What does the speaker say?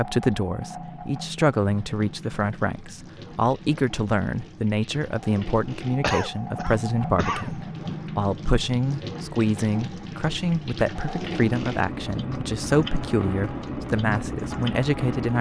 up to the doors, each struggling to reach the front ranks, all eager to learn the nature of the important communication of President Barbicane, all pushing, squeezing, crushing with that perfect freedom of action which is so peculiar to the masses when educated in